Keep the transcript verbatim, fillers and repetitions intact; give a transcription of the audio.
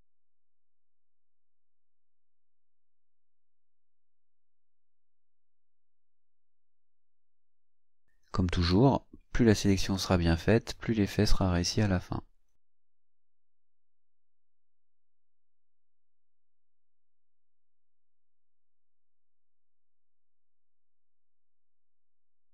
Comme toujours, plus la sélection sera bien faite, plus l'effet sera réussi à la fin.